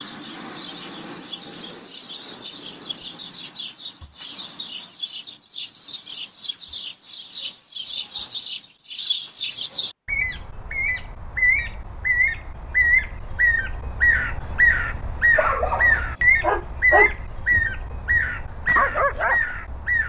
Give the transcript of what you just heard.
(no speech)